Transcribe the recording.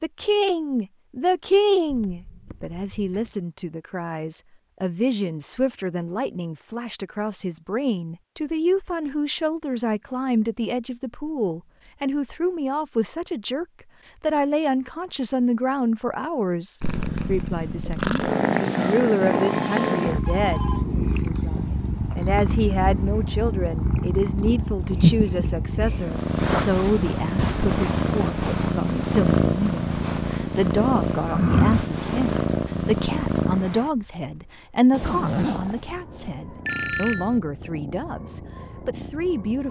"The king! The king!" But as he listened to the cries, a vision swifter than lightning flashed across his brain. "To the youth on whose shoulders I climbed at the edge of the pool, and who threw me off with such a jerk that I lay unconscious on the ground for hours," replied the second. "The ruler of this country is dead," was the reply, "and as he had no children, it is needful to choose a successor." So the ass put his forehoofs on the silver wheel, the dog got on the ass's head, the cat on the dog's head, and the cock on the cat's head. No longer 3 doves, but 3 beautiful